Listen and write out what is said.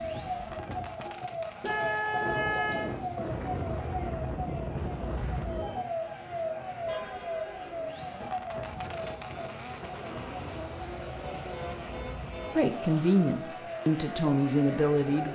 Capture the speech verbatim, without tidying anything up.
Great convenience to Tony's inability to